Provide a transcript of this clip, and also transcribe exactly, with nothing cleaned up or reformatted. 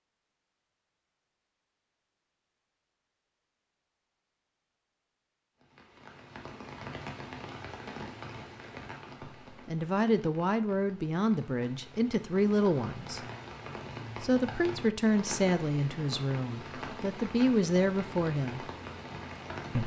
and divided the wide road beyond the bridge into three little ones. So the prince returned sadly into his room, but the bee was there before him.